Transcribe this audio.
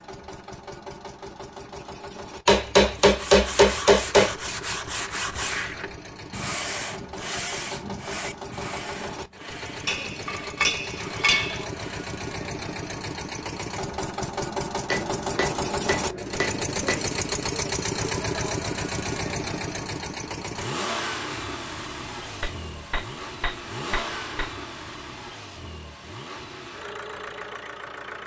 (no speech)